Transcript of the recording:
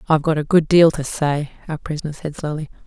"I've got a good deal to say," our prisoner said slowly.